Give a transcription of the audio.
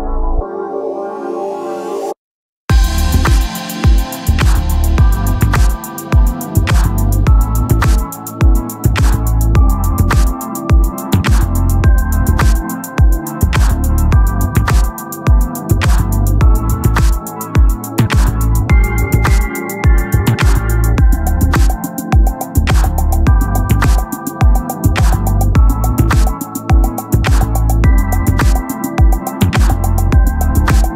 (no speech)